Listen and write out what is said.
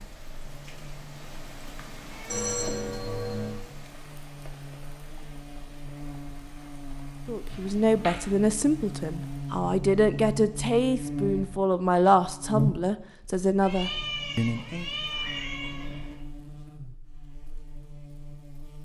Thought he was no better than a simpleton. Oh, I didn't get a teaspoonful of my last tumbler, says another.